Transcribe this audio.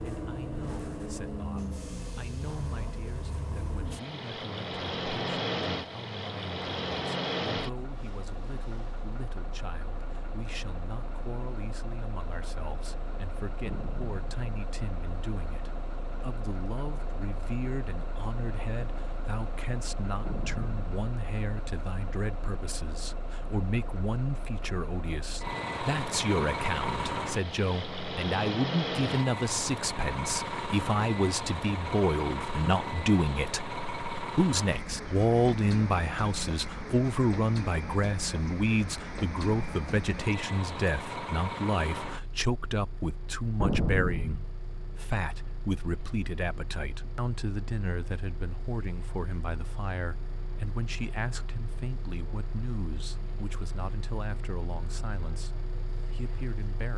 And I know, said Bob, I know, my dears, that when we recollect our patient and though he was a little child, we shall not quarrel easily among ourselves, and forget poor Tiny Tim in doing it. Of the loved, revered, and honored head, thou canst not turn one hair to thy dread purposes, or make one feature odious. That's your account, said Joe, and I wouldn't give another 6pence if I was to be boiled not doing it. Who's next? Walled in by houses, overrun by grass and weeds, the growth of vegetation's death, not life, choked up with too much burying, fat with repleted appetite. Down to the dinner that had been hoarding for him by the fire, and when she asked him faintly what news, which was not until after a long silence, he appeared embarrassed.